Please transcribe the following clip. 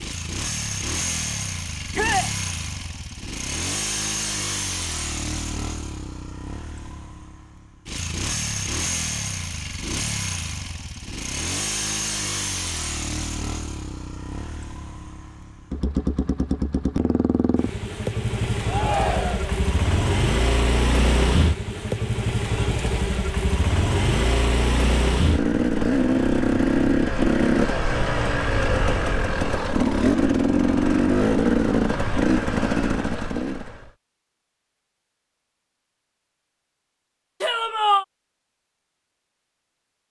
(no speech)